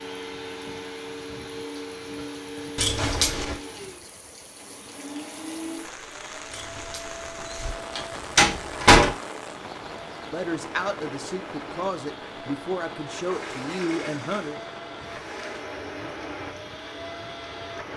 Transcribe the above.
Letters out of the secret closet before I could show it to you and Hunter.